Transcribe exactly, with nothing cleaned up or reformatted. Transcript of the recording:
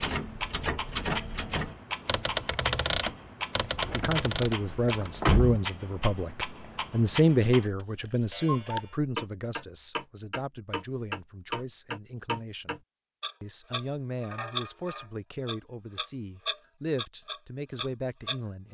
He contemplated with reverence the ruins of the Republic, and the same behavior which had been assumed by the prudence of Augustus was adopted by Julian from choice and inclination. A young man who was forcibly carried over the sea lived to make his way back to England